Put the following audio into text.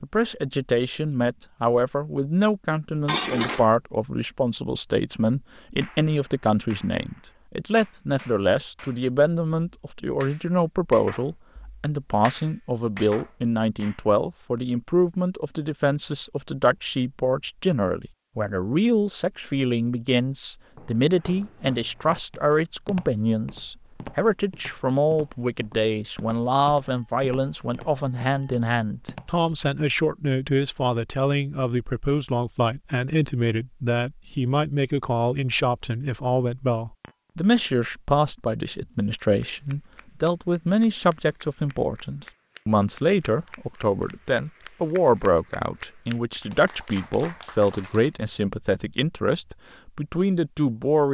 The press agitation met, however, with no countenance on the part of responsible statesmen in any of the countries named. It led, nevertheless, to the abandonment of the original proposal and the passing of a bill in 1912 for the improvement of the defences of the Dutch seaports generally. Where the real sex feeling begins, timidity and distrust are its companions. Heritage from old wicked days, when love and violence went often hand in hand. Tom sent a short note to his father telling of the proposed long flight and intimated that he might make a call in Shopton if all went well. The measures passed by this administration dealt with many subjects of importance. 2 months later, October the 10th, a war broke out, in which the Dutch people felt a great and sympathetic interest between the two Boer